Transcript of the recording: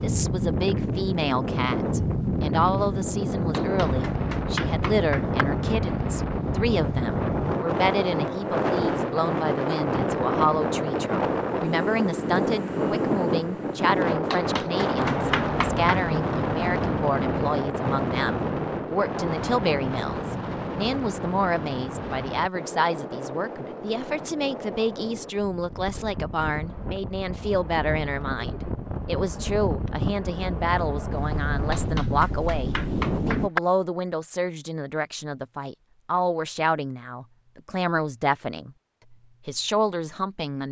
This was a big female cat, and although the season was early, she had littered, and her kittens, 3 of them, were bedded in a heap of leaves blown by the wind into a hollow tree trunk. Remembering the stunted, quick-moving, chattering French Canadians and the scattering American-born employees among them, who worked in the Tilbury mills, Nan was the more amazed by the average size of these workmen. The effort to make the big East Room look less like a barn made Nan feel better in her mind. It was true, a hand-to-hand battle was going on less than a block away. The people below the window surged in the direction of the fight. All were shouting now. The clamor was deafening. His shoulders humping the